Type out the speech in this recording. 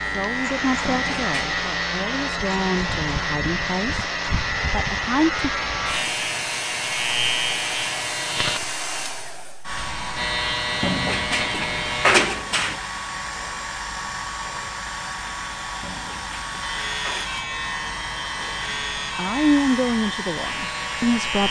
Zoe did not fail to go, but early as dawn to her hiding place, but a time to... I am going into the water. He has brought